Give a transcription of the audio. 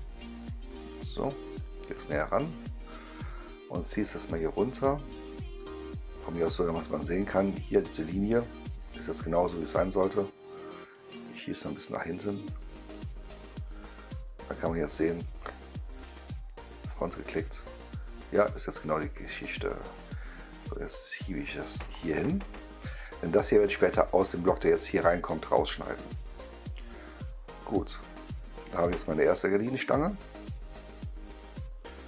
So, leg's näher ran und ziehst das mal hier runter. Von mir aus so, was man sehen kann, hier diese Linie ist jetzt genauso wie es sein sollte. Ich schiebe es noch ein bisschen nach hinten. Da kann man jetzt sehen, Front geklickt. Ja, ist jetzt genau die Geschichte. So, jetzt schiebe ich das hier hin. Denn das hier wird später aus dem Block, der jetzt hier reinkommt, rausschneiden. Gut, da habe ich jetzt meine erste Gardinenstange.